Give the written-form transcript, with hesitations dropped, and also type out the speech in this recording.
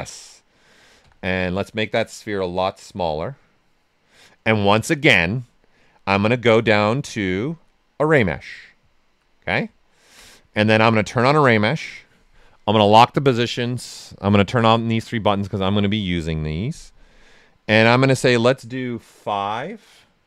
Yes. And let's make that sphere a lot smaller. And once again, I'm going to go down to Array Mesh. Okay? And then I'm going to turn on Array Mesh. I'm going to lock the positions. I'm going to turn on these 3 buttons because I'm going to be using these. And I'm going to say, let's do 5